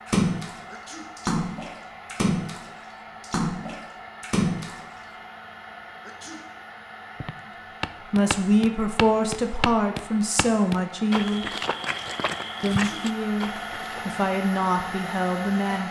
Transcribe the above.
Must we perforce depart from so much evil? Then fear, if I had not beheld the man